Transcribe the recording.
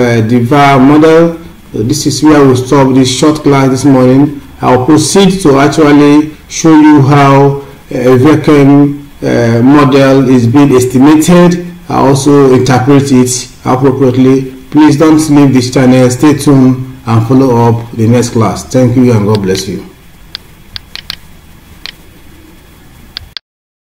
the VAR model. This is where we stop this short class this morning. I'll proceed to actually show you how a vacuum model is being estimated. I also interpret it appropriately. Please don't leave this channel. Stay tuned and follow up the next class. Thank you and God bless you.